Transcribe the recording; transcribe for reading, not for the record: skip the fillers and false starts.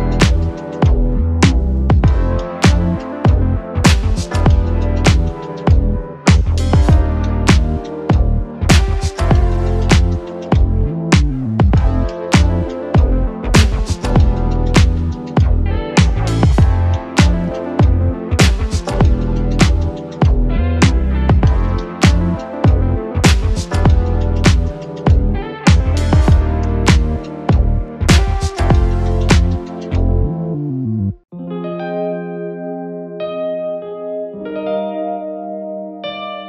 (no speech)